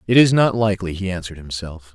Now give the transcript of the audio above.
"It is not likely," he answered himself.